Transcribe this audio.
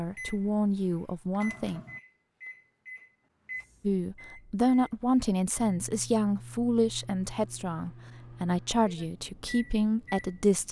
to warn you of one thing. Who, though not wanting in sense, is young, foolish and headstrong, and I charge you to keep him at a distance.